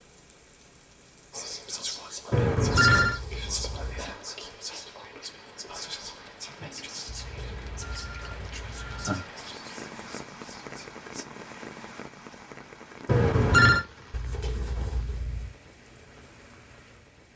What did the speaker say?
(no speech)